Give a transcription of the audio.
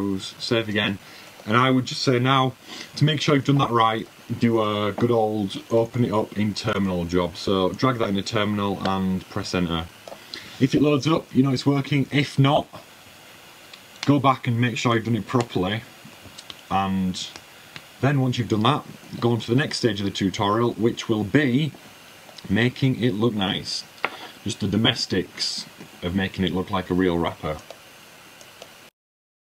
save again. And I would just say now, to make sure you've done that right, do a good old open it up in terminal job. So drag that in the terminal and press enter. If it loads up, you know it's working. If not, go back and make sure you've done it properly. And then once you've done that, go on to the next stage of the tutorial, which will be making it look nice. Just the domestics of making it look like a real wrapper.